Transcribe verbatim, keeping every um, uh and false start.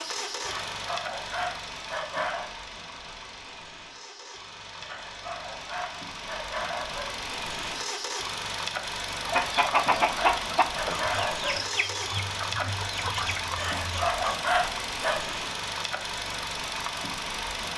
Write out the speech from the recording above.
(no speech)